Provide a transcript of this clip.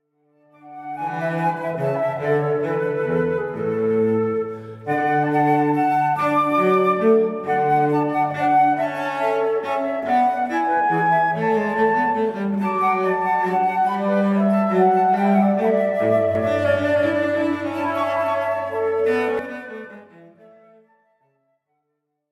(no speech)